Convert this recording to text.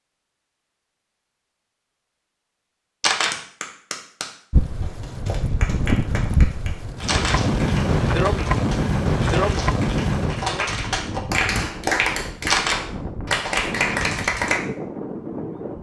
(no speech)